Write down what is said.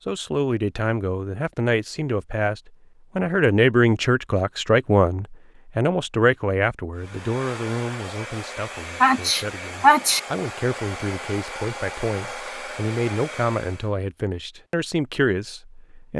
So slowly did time go that half the night seemed to have passed, when I heard a neighboring church clock strike 1, and almost directly afterward, the door of the room was opened stealthily and shut again. I went carefully through the case point by point, and he made no comment until I had finished. The nurse seemed curious,